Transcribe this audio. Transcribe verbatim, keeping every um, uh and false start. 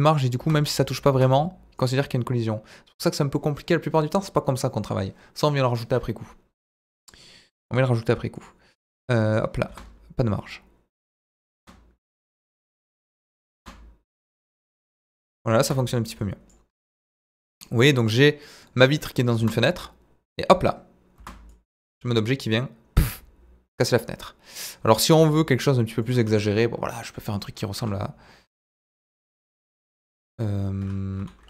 marge et du coup même si ça touche pas vraiment, on considère qu'il y a une collision. C'est pour ça que c'est un peu compliqué la plupart du temps, c'est pas comme ça qu'on travaille. Ça on vient le rajouter après coup. On vient le rajouter après coup. Euh, hop là, pas de marge. Voilà, ça fonctionne un petit peu mieux. Vous voyez, donc j'ai ma vitre qui est dans une fenêtre, et hop là, j'ai mon objet qui vient pouf, casser la fenêtre. Alors si on veut quelque chose d'un petit peu plus exagéré, bon voilà, je peux faire un truc qui ressemble à... Euh...